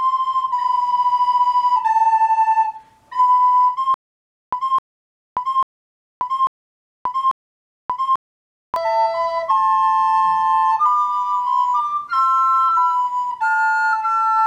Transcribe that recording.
(no speech)